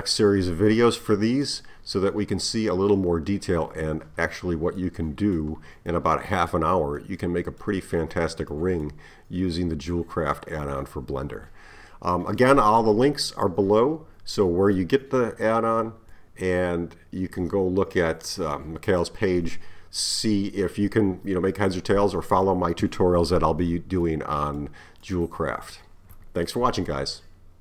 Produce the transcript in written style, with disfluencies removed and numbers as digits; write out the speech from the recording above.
series of videos for these so that we can see a little more detail and actually what you can do in about half an hour. You can make a pretty fantastic ring using the Jewelcraft add-on for Blender. Again, all the links are below, so where you get the add-on, and you can go look at Mikhail's page, see if you can make heads or tails, or follow my tutorials that I'll be doing on Jewelcraft. Thanks for watching, guys.